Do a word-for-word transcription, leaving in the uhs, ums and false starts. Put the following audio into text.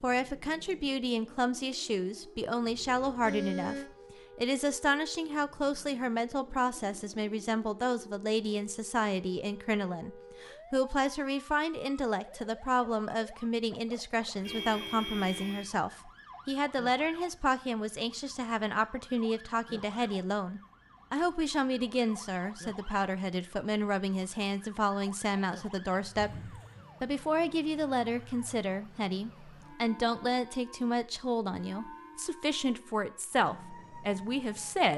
For if a country beauty in clumsiest shoes be only shallow-hearted enough, it is astonishing how closely her mental processes may resemble those of a lady in society in crinoline, who applies her refined intellect to the problem of committing indiscretions without compromising herself. He had the letter in his pocket and was anxious to have an opportunity of talking to Hetty alone. "I hope we shall meet again, sir," said the powder-headed footman, rubbing his hands and following Sam out to the doorstep. "But before I give you the letter, consider, Hetty, and don't let it take too much hold on you." "Sufficient for itself. As we have said,